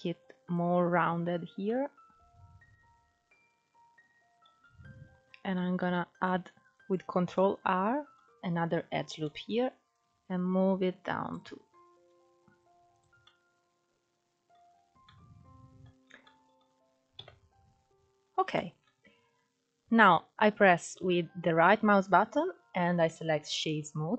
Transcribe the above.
it more rounded here. And I'm gonna add with Ctrl R another edge loop here and move it down to. Okay. Now I press with the right mouse button and I select Shade Smooth.